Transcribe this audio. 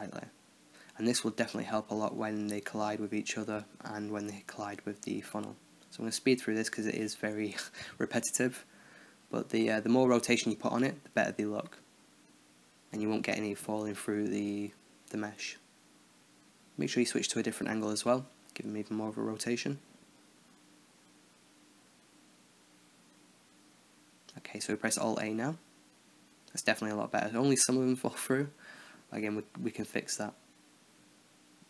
And this will definitely help a lot when they collide with each other and when they collide with the funnel. So I'm going to speed through this because it is very repetitive, but the more rotation you put on it, the better they look, and you won't get any falling through the mesh. Make sure you switch to a different angle as well, give them even more of a rotation. Okay, so we press Alt-A now. That's definitely a lot better. Only some of them fall through. Again, we can fix that.